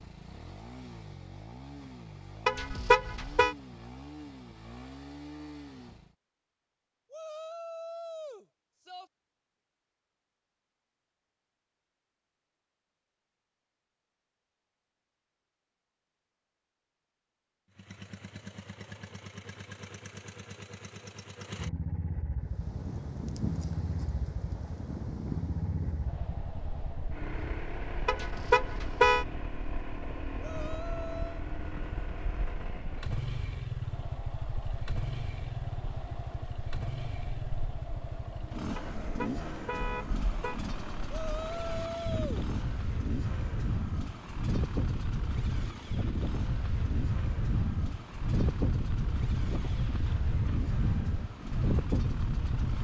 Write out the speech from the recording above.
Woo! So